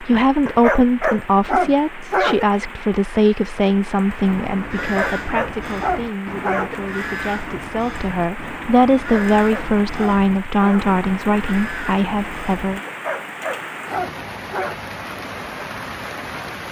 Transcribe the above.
You haven't opened an office yet? She asked for the sake of saying something and because a practical theme would naturally suggest itself to her. That is the very first line of John Jardin's writing I have ever